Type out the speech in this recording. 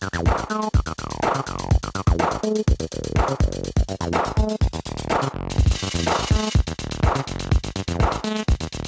(no speech)